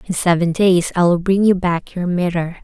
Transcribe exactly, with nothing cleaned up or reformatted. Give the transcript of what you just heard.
In seven days I will bring you back your mirror.